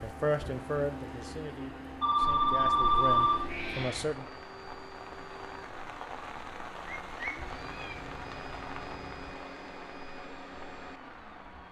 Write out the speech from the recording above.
The first inferred the vicinity of St. Ghastly Grim from a certain...